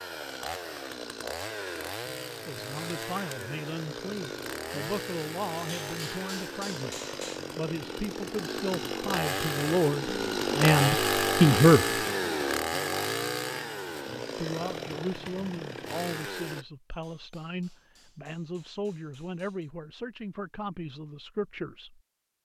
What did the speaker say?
was not defiled, made unclean. The book of the law had been torn to fragments, but his people could still cry to the Lord, and he heard. Throughout Jerusalem and all the cities of Palestine, bands of soldiers went everywhere searching for copies of the Scriptures.